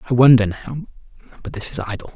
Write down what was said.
I wonder now, but this is idle.